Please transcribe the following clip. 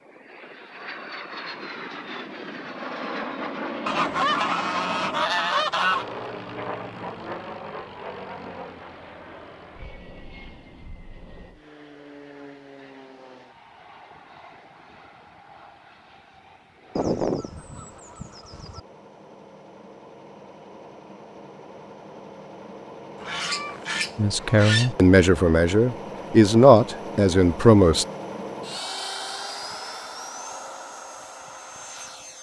Miss Carol. And Measure for Measure is not, as in promos.